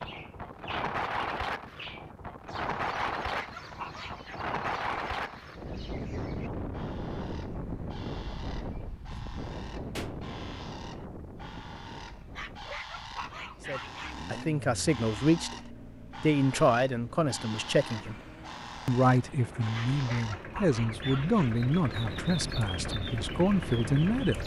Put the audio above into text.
I think our signals reached. Dean tried and Coniston was checking him. Right if the neighboring peasants would only not have trespassed in his cornfield and meadow.